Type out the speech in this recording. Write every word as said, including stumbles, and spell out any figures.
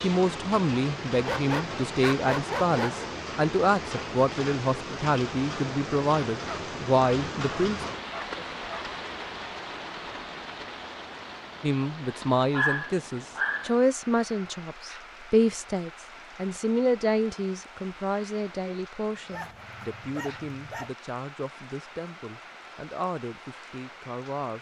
he most humbly begged him to stay at his palace and to accept what little hospitality could be provided, while the prince him with smiles and kisses. Choice mutton chops, beef steaks, and similar dainties comprise their daily portion. Deputed him to the charge of this temple and ordered fifty karwars